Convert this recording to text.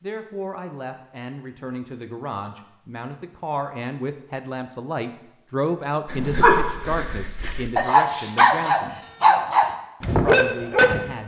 Therefore I left, and returning to the garage, mounted the car and, with headlamps alight, drove out into the pitch darkness in the direction of Grantham. Probably I had